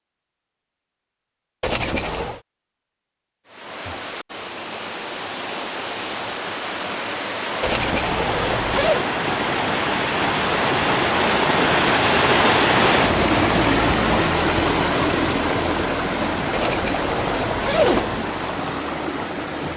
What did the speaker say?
(no speech)